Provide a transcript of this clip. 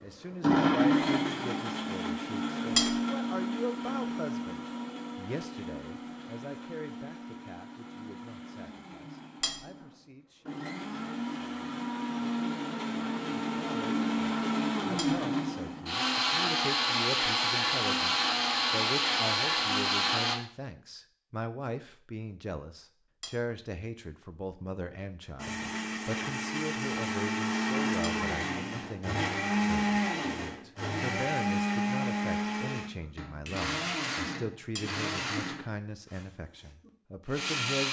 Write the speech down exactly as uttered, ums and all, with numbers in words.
As soon as my wife came to give me quarters, she exclaimed, "What are you about, husband?" Yesterday, as I carried back the calf which we had not sacrificed, I perceived she left the gate standing, looking in her eyes with horror at me. "I come," said he, "to communicate to you a piece of intelligence, for which I hope you will return me thanks." My wife, being jealous, cherished a hatred for both mother and child, but concealed her aversion so well that I knew nothing of it, save wit. Her barrenness did not effect any change in my love. I still treated her with much kindness and affection. A person who has